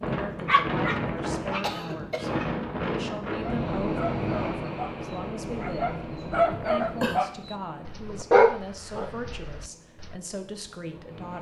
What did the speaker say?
There they can work in our spare hours. We shall read them over and over, as long as we live, in thankfulness to God, who has given us so virtuous and so discreet a daughter.